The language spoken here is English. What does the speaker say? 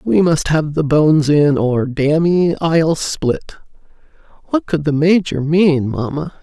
We must have the bones in, or dammy, I'll split." "What could the Major mean, Mamma?"